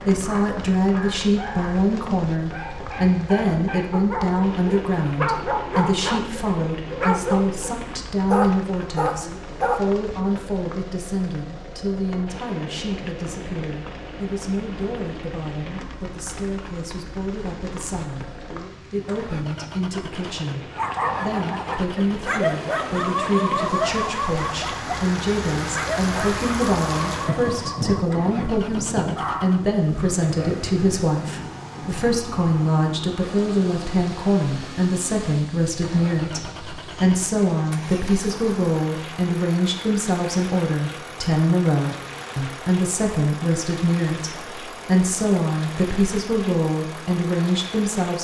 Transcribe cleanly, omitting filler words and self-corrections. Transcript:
They saw it drag the sheep by one corner, and then it went down underground, and the sheep followed as though sucked down in a vortex. Fold on fold it descended, till the entire sheet had disappeared. There was no door at the bottom, but the staircase was boarded up at the side. It opened into the kitchen. Then, breaking it through, they retreated to the church porch, and Jabez, uncorking the bottle, first took a long pull himself, and then presented it to his wife. The first coin lodged at the further left-hand corner, and the second rested near it. And so on, the pieces were rolled and arranged themselves in order, 10 in a row, and the second rested near it. And so on, the pieces were rolled and arranged themselves